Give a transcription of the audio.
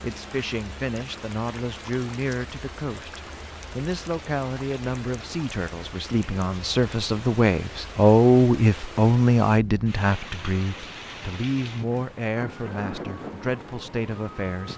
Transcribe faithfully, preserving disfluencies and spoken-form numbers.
Its fishing finished, the Nautilus drew nearer to the coast. In this locality, a number of sea turtles were sleeping on the surface of the waves. Oh, if only I didn't have to breathe, to leave more air for master. Dreadful state of affairs.